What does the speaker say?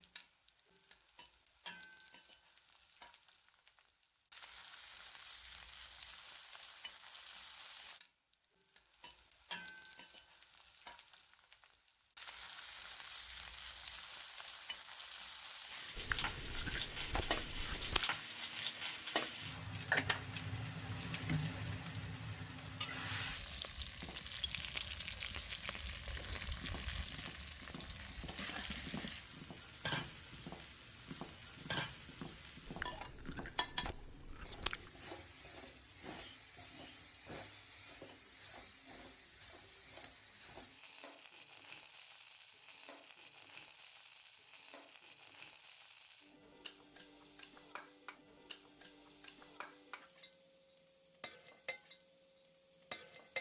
(no speech)